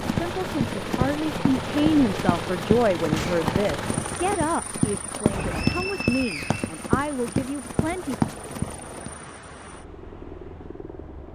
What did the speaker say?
Simpleton could hardly contain himself for joy when he heard this. "Get up," he exclaimed, "and come with me, and I will give you plenty